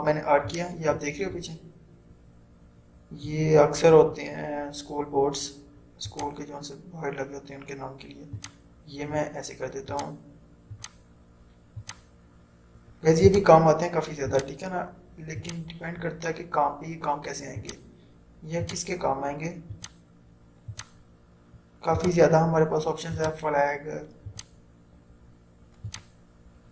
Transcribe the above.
मैंने ऐड किया, ये आप देख रहे हो पीछे। ये अक्सर होते हैं स्कूल बोर्ड्स, स्कूल के जो से बोर्ड लगे होते हैं उनके नाम के लिए। ये मैं ऐसे कर देता हूँ, वैसे ये भी काम आते हैं काफ़ी ज़्यादा, ठीक है ना, लेकिन डिपेंड करता है कि काम पे ये काम कैसे आएंगे या किसके काम आएंगे। काफ़ी ज़्यादा हमारे पास ऑप्शन है, फ्लैग,